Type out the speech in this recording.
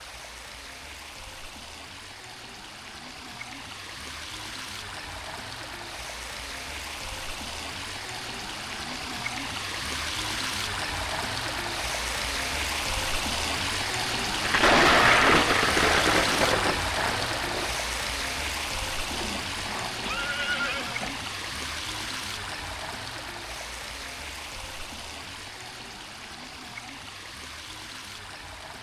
(no speech)